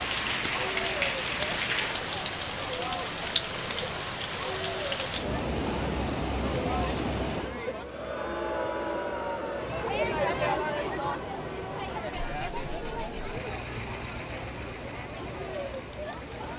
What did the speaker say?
(no speech)